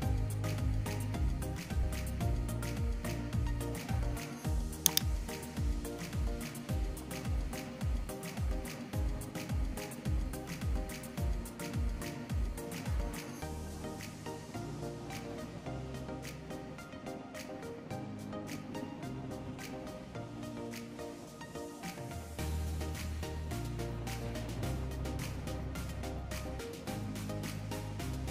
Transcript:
(no speech)